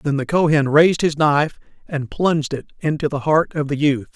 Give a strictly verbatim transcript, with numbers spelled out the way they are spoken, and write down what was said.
Then the Kohen raised his knife and plunged it into the heart of the youth.